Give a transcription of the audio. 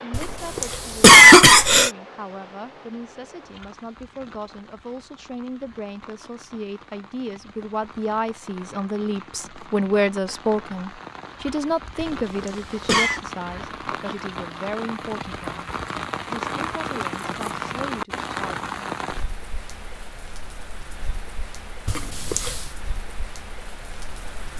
In this effort to however, the necessity must not be forgotten of also training the brain to associate ideas with what the eye sees on the lips when words are spoken. She does not think of it as a teaching exercise, but it is a very important one. This incoherence comes slowly to the child.